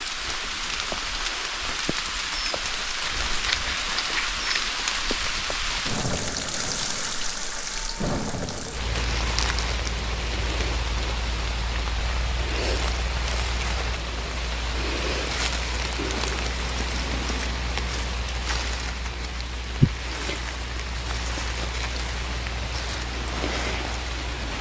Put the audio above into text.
(no speech)